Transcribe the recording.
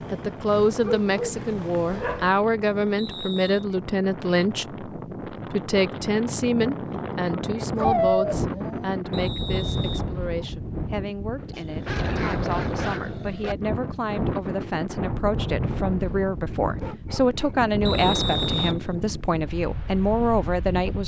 At the close of the Mexican War, our government permitted Lieutenant Lynch to take 10 seamen and 2 small boats and make this exploration. Having worked in it at times all the summer, but he had never climbed over the fence and approached it from the rear before, so it took on a new aspect to him from this point of view. And moreover, the night was